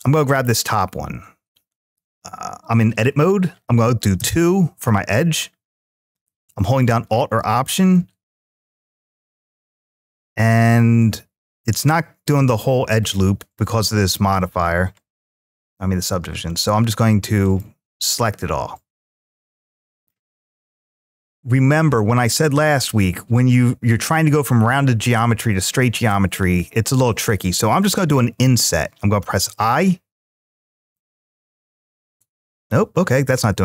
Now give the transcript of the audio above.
I'm going to grab this top one. I'm in edit mode. I'm going to do 2 for my edge. I'm holding down Alt or Option. And it's not doing the whole edge loop because of this modifier. I mean the subdivision. So I'm just going to select it all. Remember, when I said last week, when you're trying to go from rounded geometry to straight geometry, it's a little tricky. So I'm just going to do an inset. I'm going to press I. Nope. Okay, that's not doing